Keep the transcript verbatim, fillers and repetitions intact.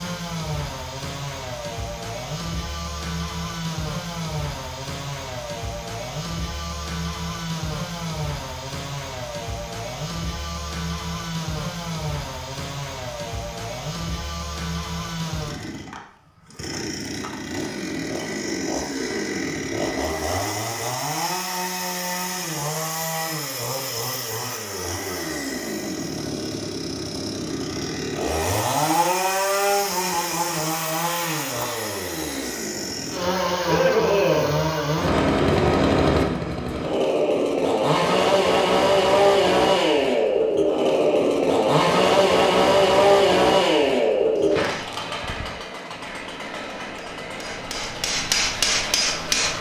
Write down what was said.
(no speech)